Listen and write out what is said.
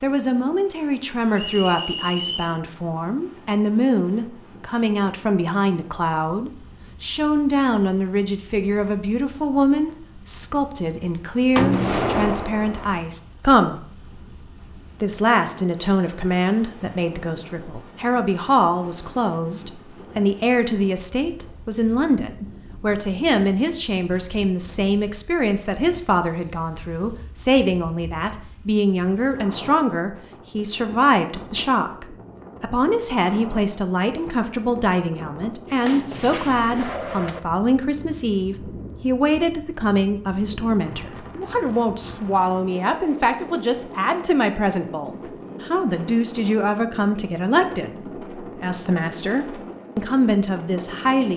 There was a momentary tremor throughout the icebound form, and the moon, coming out from behind a cloud, shone down on the rigid figure of a beautiful woman sculpted in clear, transparent ice. "Come." This last in a tone of command that made the ghost ripple. Harrowby Hall was closed, and the heir to the estate was in London, where to him in his chambers came the same experience that his father had gone through, saving only that, being younger and stronger, he survived the shock. Upon his head he placed a light and comfortable diving helmet, and, so clad, on the following Christmas Eve, he awaited the coming of his tormentor. "Water won't swallow me up. In fact, it will just add to my present bulk." "How the deuce did you ever come to get elected?" asked the master. Incumbent of this highly